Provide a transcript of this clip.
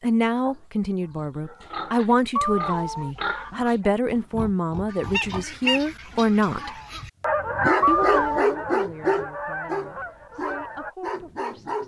And now, continued Barbara, I want you to advise me. Had I better inform Mama that Richard is here or not?